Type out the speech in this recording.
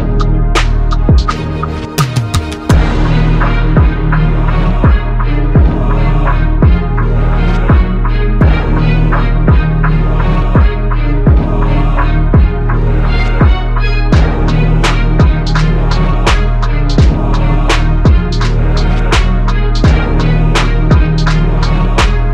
(no speech)